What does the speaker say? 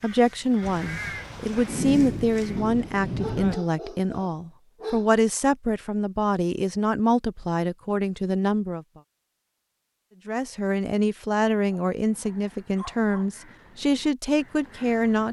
Objection 1. It would seem that there is one active intellect in all. For what is separate from the body is not multiplied according to the number of bodies. To address her in any flattering or insignificant terms, she should take good care not